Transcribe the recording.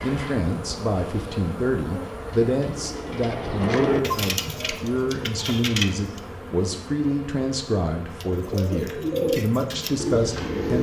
In France, by 1530, the dance that promoted of pure instrumental music was freely transcribed for the clavier. The much discussed